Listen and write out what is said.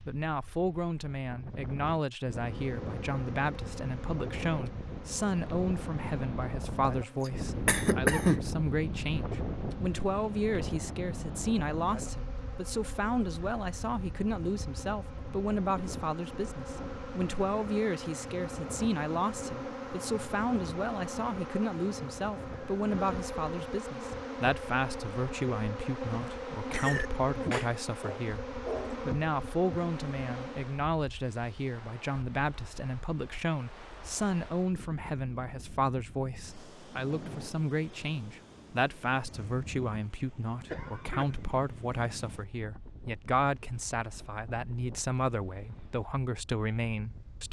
but now full grown to man, acknowledged as I hear by John the Baptist and in public shown, son owned from heaven by his father's voice. I looked for some great change. When 12 years he scarce had seen, I lost him, but so found as well I saw he could not lose himself, but went about his father's business. When 12 years he scarce had seen, I lost him, but so found as well I saw he could not lose himself, but went about his father's business. That fast to virtue I impute not, or count part of what I suffer here, but now full grown to man, acknowledged as I hear by John the Baptist and in public shown, son owned from heaven by his father's voice. I looked for some great change. That fast to virtue I impute not, or count part of what I suffer here, yet God can satisfy that need some other way, though hunger still remain.